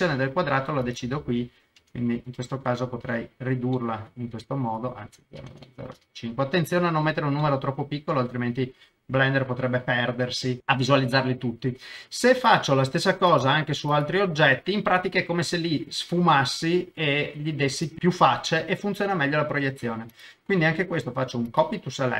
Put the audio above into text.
del quadrato la decido qui, quindi in questo caso potrei ridurla in questo modo, anzi 0,05. Attenzione a non mettere un numero troppo piccolo, altrimenti Blender potrebbe perdersi a visualizzarli tutti. Se faccio la stessa cosa anche su altri oggetti, in pratica è come se li sfumassi e gli dessi più facce e funziona meglio la proiezione. Quindi anche questo faccio un copy to select.